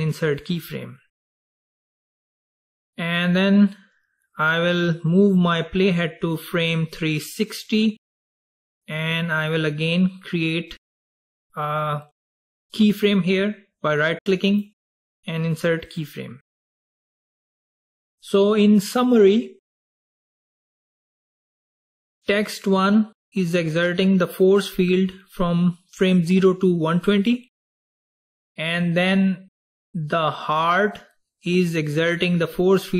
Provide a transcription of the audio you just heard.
insert keyframe. And then I will move my playhead to frame 360, and I will again create a keyframe here by right clicking and insert keyframe. So in summary, text 1 is exerting the force field from frame 0 to 120, and then the heart is exerting the force field